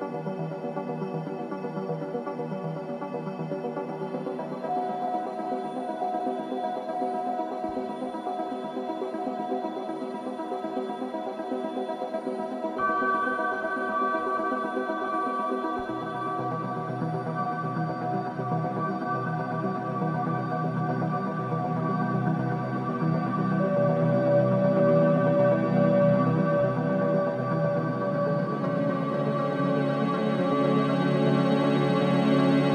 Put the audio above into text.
(no speech)